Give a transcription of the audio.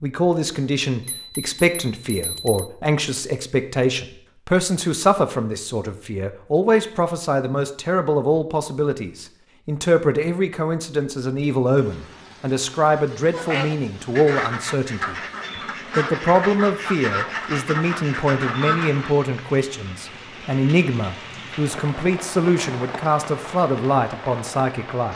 We call this condition expectant fear or anxious expectation. Persons who suffer from this sort of fear always prophesy the most terrible of all possibilities, interpret every coincidence as an evil omen, and ascribe a dreadful meaning to all uncertainty. But the problem of fear is the meeting point of many important questions, an enigma whose complete solution would cast a flood of light upon psychic life.